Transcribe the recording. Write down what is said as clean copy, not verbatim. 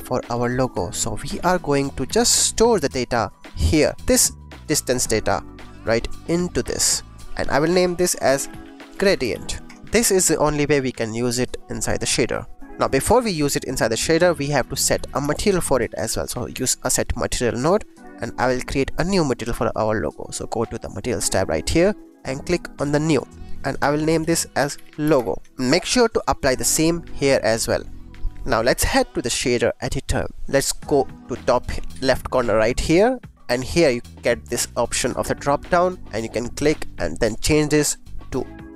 for our logo. So we are going to just store the data here, this distance data, right into this, and I will name this as gradient. This is the only way we can use it inside the shader. Now before we use it inside the shader, we have to set a material for it as well. So use a set material node, and I will create a new material for our logo. So go to the materials tab right here and click on the new, and I will name this as logo. Make sure to apply the same here as well. Now let's head to the shader editor. Let's go to top left corner right here, and here you get this option of the drop down, and you can click and then change this to